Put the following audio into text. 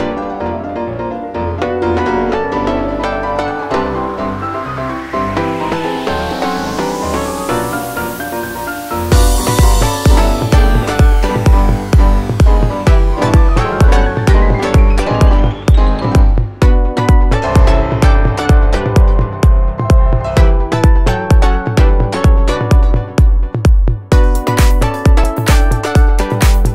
(no speech)